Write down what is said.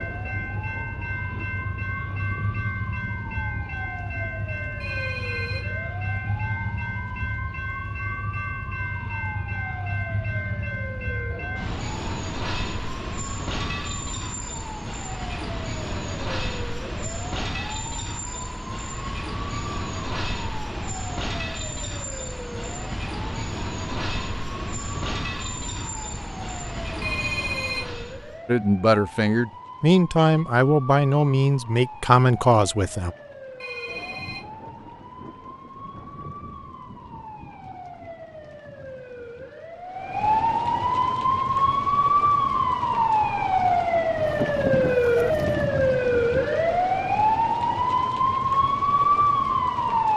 And Butterfingered. Meantime, I will by no means make common cause with them.